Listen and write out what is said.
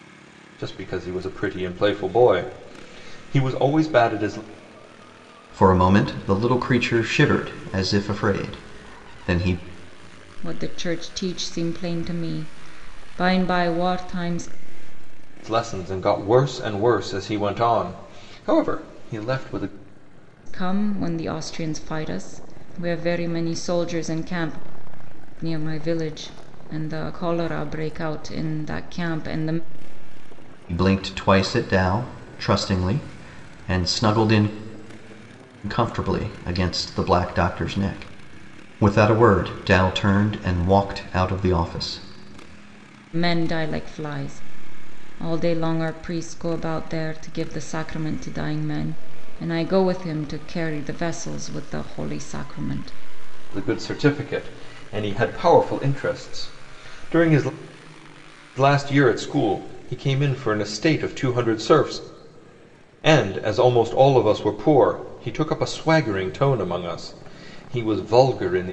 just because he was a pretty and playful boy. He was always bad at his... For a moment, the little creature shivered, as if afraid. Then he... What the church teach seemed plain to me. By and by, wartime's lessons, and got worse and worse as he went on. However, he left with a... Come when the Austrians fight us. We have very many soldiers in camp near my village, and the cholera break out in that camp, and the... He blinked twice at Dal, trustingly, and snuggled in comfortably against the Black Doctor's neck. Without a word, Dal turned and walked out of the office. Men die like flies. All day long our priests go about there to give the sacrament to dying men, and I go with him to carry the vessels with the Holy Sacrament. The good certificate, and he had powerful interests. During his last year at school, he came in for an estate of 200 serfs, and, as almost all of us were poor, he took up a swaggering tone among us. He was vulgar in